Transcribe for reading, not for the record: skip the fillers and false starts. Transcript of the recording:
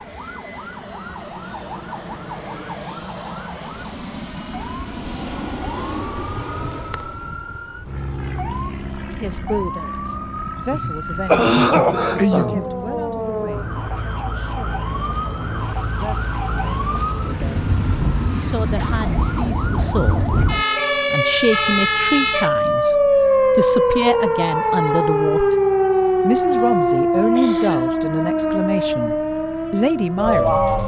his burdens. Vessels eventually were kept well out of the way of treacherous shores and towns, rather than venturing through them. He saw the hand seize the sword and, shaking it 3 times, disappear again under the water. Mrs. Romsey only indulged in an exclamation. Lady Myra,